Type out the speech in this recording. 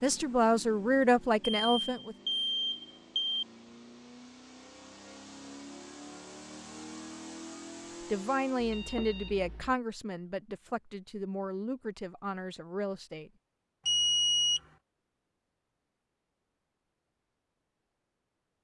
Mr. Blauser reared up like an elephant with... divinely intended to be a congressman, but deflected to the more lucrative honors of real estate.